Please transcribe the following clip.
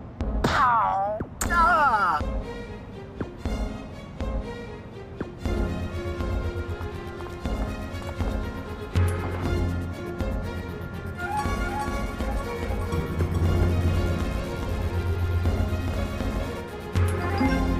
(no speech)